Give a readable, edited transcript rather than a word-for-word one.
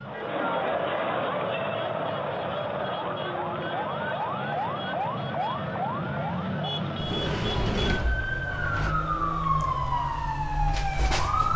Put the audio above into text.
(no speech)